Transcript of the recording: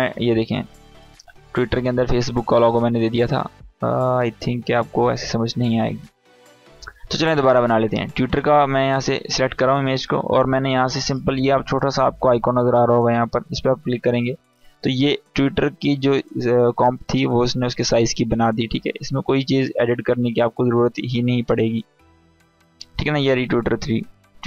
ये देखें ट्विटर के अंदर फेसबुक का लोगो मैंने दे दिया था। आई थिंक कि आपको ऐसे समझ नहीं आएगी, तो चलें दोबारा बना लेते हैं। ट्विटर का मैं यहाँ से सिलेक्ट कर रहा हूँ इमेज को, और मैंने यहाँ से सिंपल ये आप छोटा सा आपको आइकॉन नज़र आ रहा होगा यहाँ पर, इस पर आप क्लिक करेंगे तो ये ट्विटर की जो कॉम्प थी वो उसने उसके साइज़ की बना दी। ठीक है, इसमें कोई चीज़ एडिट करने की आपको ज़रूरत ही नहीं पड़ेगी। ठीक है ना, ये रही ट्विटर 3।